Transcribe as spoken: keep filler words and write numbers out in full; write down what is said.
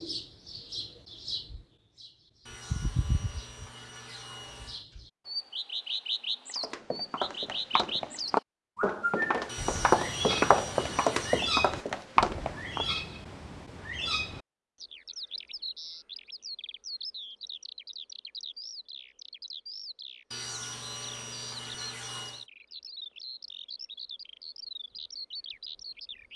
(no speech)